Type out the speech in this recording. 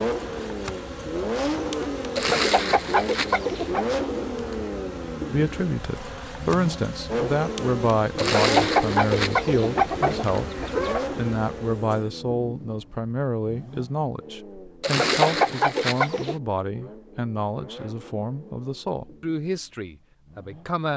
be attributed. For instance, that whereby a body is primarily healed is health, and that whereby the soul knows primarily is knowledge. Hence health is a form of the body, and knowledge is a form of the soul. Through history have become